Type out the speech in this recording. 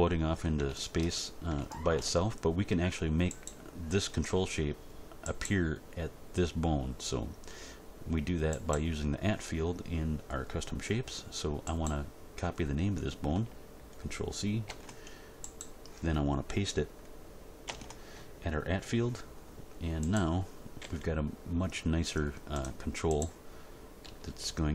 floating off into space by itself, but we can actually make this control shape appear at this bone. So we do that by using the @ field in our custom shapes. So I want to copy the name of this bone, Control C, then I want to paste it at our @ field, and now we've got a much nicer control that's going